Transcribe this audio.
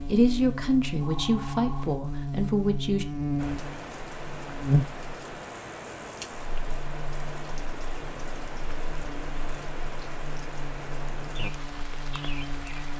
It is your country which you fight for, and for which you